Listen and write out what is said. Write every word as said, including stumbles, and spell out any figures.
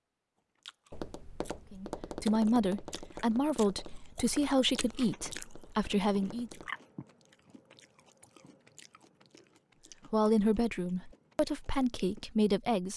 To my mother, and marveled to see how she could eat after having eaten. While in her bedroom, a pot of pancake made of eggs